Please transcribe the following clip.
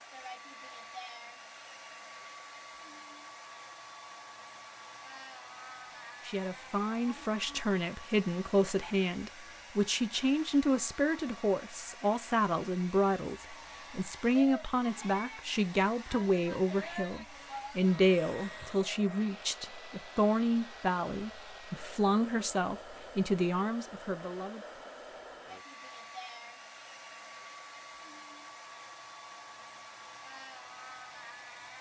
So like keeping it there. She had a fine, fresh turnip hidden close at hand, which she changed into a spirited horse, all saddled and bridled, and springing upon its back, she galloped away over hill and dale till she reached the thorny valley and flung herself into the arms of her beloved.